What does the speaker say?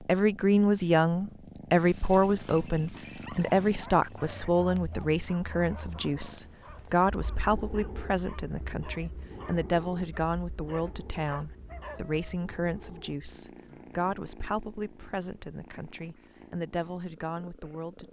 Every green was young, every pore was open, and every stalk was swollen with the racing currents of juice. God was palpably present in the country, and the devil had gone with the world to town. The racing currents of juice. God was palpably present in the country, and the devil had gone with the world to